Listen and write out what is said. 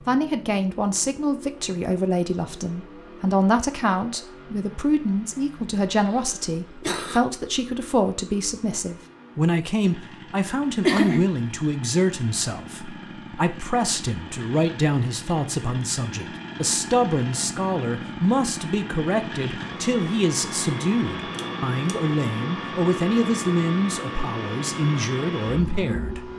Fanny had gained one signal victory over Lady Lufton, and on that account, with a prudence equal to her generosity, felt that she could afford to be submissive. When I came, I found him unwilling to exert himself. I pressed him to write down his thoughts upon the subject. A stubborn scholar must be corrected till he is subdued, blind or lame, or with any of his limbs or powers injured or impaired.